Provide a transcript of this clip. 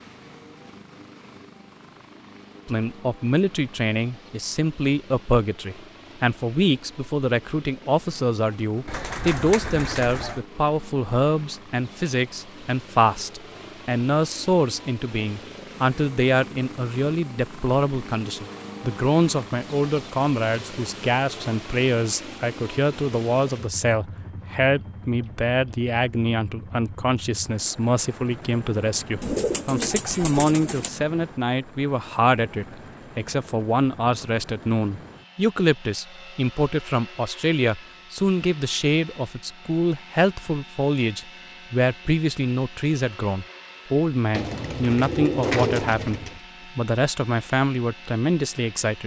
of military training is simply a purgatory, and for weeks before the recruiting officers are due, they dose themselves with powerful herbs and physics and fast and nurse sores into being until they are in a really deplorable condition. The groans of my older comrades, whose gasps and prayers I could hear through the walls of the cell, helped me bear the agony until unconsciousness mercifully came to the rescue. From 6 in the morning till 7 at night, we were hard at it, except for 1 hour's rest at noon. Eucalyptus, imported from Australia, soon gave the shade of its cool, healthful foliage where previously no trees had grown. Old man knew nothing of what had happened, but the rest of my family were tremendously excited.